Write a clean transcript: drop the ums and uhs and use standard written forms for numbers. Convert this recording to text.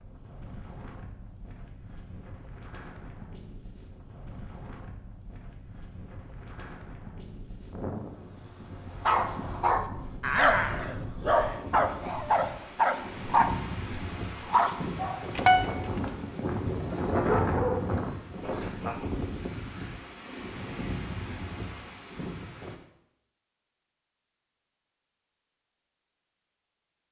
(no speech)